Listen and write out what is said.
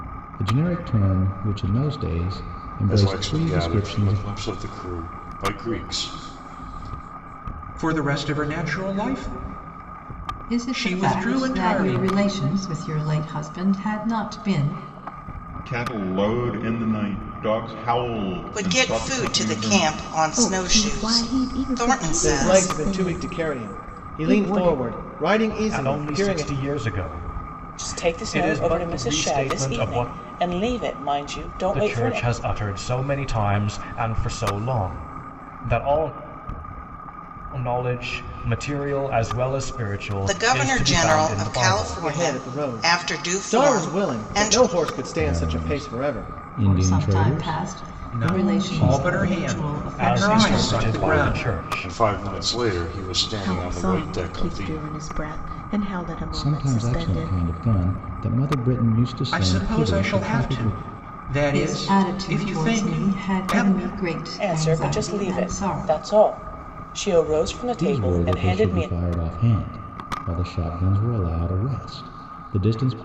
a generic term which in those days embraced three descriptions of most of the crew by Greeks. For the rest of her natural life? Is it she withdrew entirely? That your relations with your late husband had not been? Cattle lowed in the night, dogs howled. Would get food to the camp on snowshoes. Thornton says. His legs have been too weak to carry him. He leaned forward, riding easily. And only 60 years ago. Just take this note over to Mrs. Shad this evening and leave it, mind you. Don't wait for it. The church has uttered so many times and for so long that all knowledge, material as well as spiritual, the Governor General of California, after due form, was willing, but no horse could stand such a pace forever. For some time past, the relations all but her hand, and her eyes struck the ground. And 5 minutes later, he was standing on the white deck of the... drew in his breath and held it a moment sometimes suspended. Excellent kind of gun that Mother Britain used to sing. I suppose I shall have to. That is, if you think... had me great answer, but just leave it. That's all. She arose from the table and handed me... fired offhand, while the shotguns were allowed a rest. The distance